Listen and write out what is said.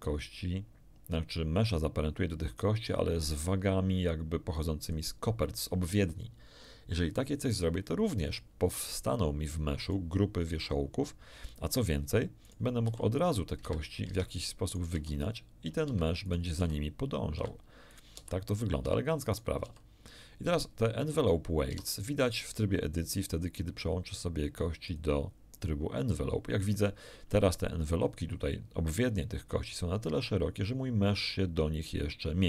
kości, znaczy mesza zapenetruje do tych kości, ale z wagami jakby pochodzącymi z kopert, z obwiedni. Jeżeli takie coś zrobię, to również powstaną mi w meszu grupy wierzchołków, a co więcej, będę mógł od razu te kości w jakiś sposób wyginać i ten mesz będzie za nimi podążał. Tak to wygląda, elegancka sprawa. I teraz te envelope weights widać w trybie edycji wtedy, kiedy przełączę sobie kości do trybu envelope. Jak widzę, teraz te envelopki tutaj, obwiednie tych kości są na tyle szerokie, że mój mesh się do nich jeszcze mieści.